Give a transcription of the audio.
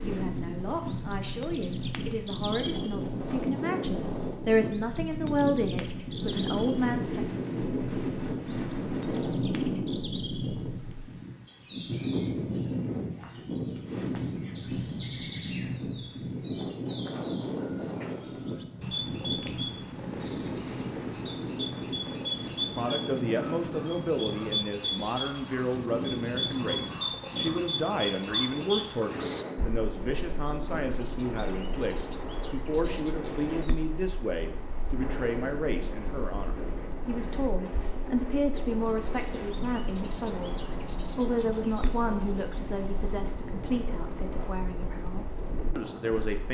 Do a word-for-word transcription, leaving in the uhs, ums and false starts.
You have no loss, I assure you. It is the horridest nonsense you can imagine. There is nothing in the world in it but an old man's pet. Product of the utmost of nobility in this modern, virile, rugged American race, she would have died under even worse tortures than those vicious Han scientists knew how to inflict, before she would have pleaded with me this way to betray my race and her honor. He was tall, and appeared to be more respectably clad than his fellows, although there was not one who looked as though he possessed a complete outfit of wearing apparel. There was a